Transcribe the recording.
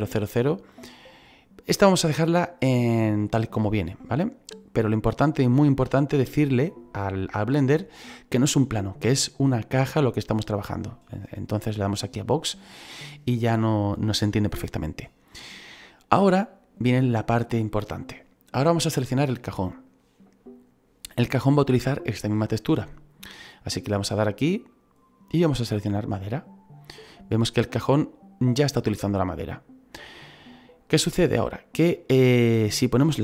0,0. Esta vamos a dejarla en tal como viene, ¿vale? Pero lo importante y muy importante decirle al Blender que no es un plano, que es una caja lo que estamos trabajando. Entonces le damos aquí a Box y ya no se entiende perfectamente. Ahora viene la parte importante. Ahora vamos a seleccionar el cajón. El cajón va a utilizar esta misma textura. Así que le vamos a dar aquí y vamos a seleccionar madera. Vemos que el cajón ya está utilizando la madera. ¿Qué sucede ahora? Que si ponemos